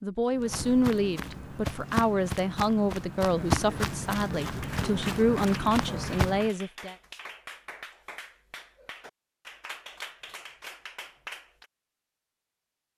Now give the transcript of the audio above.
The boy was soon relieved, but for hours they hung over the girl, who suffered sadly till she grew unconscious and lay as if dead.